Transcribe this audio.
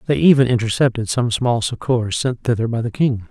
They even intercepted some small succours sent thither by the king.